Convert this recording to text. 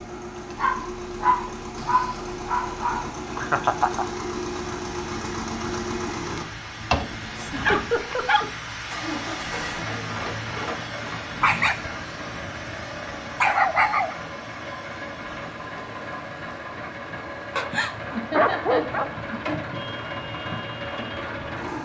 (no speech)